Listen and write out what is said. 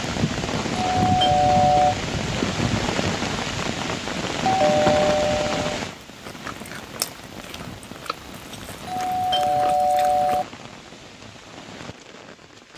(no speech)